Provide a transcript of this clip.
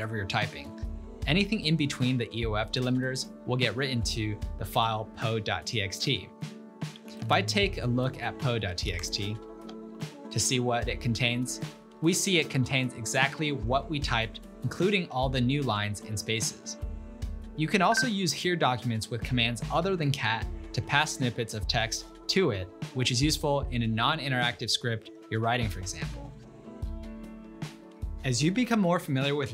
whatever you're typing. Anything in between the EOF delimiters will get written to the file po.txt. If I take a look at po.txt to see what it contains, we see it contains exactly what we typed, including all the new lines and spaces. You can also use here documents with commands other than cat to pass snippets of text to it, which is useful in a non-interactive script you're writing, for example. As you become more familiar with